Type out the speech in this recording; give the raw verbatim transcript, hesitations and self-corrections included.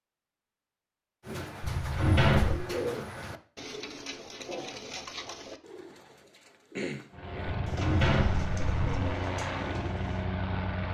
(no speech)